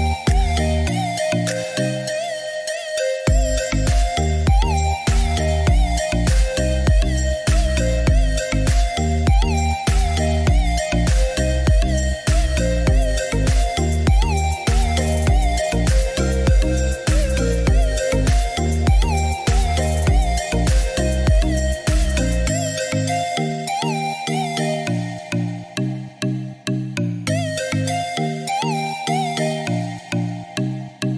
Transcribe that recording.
(no speech)